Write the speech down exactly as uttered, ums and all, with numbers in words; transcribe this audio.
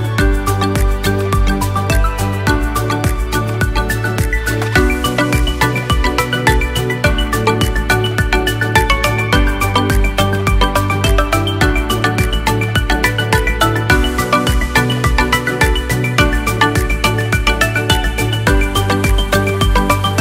(no speech)